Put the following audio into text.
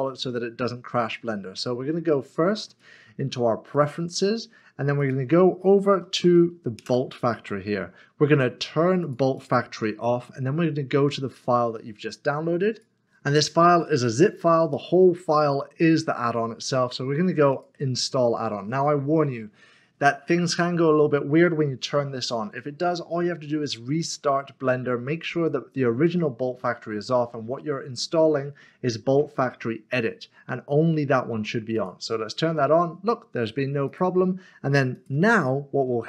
it so that it doesn't crash Blender. So we're going to go first into our preferences, and then we're going to go over to the Bolt Factory here. We're going to turn Bolt Factory off, and then we're going to go to the file that you've just downloaded. And this file is a zip file. The whole file is the add-on itself. So we're going to go install add-on. Now I warn you that things can go a little bit weird when you turn this on. If it does, all you have to do is restart Blender. Make sure that the original Bolt Factory is off, and what you're installing is Bolt Factory Edit, and only that one should be on. So let's turn that on. Look, there's been no problem. And then now what will